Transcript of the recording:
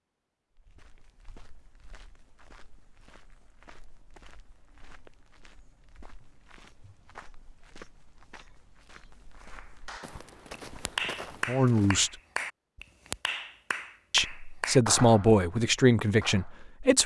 Horn roost, said the small boy with extreme conviction. It's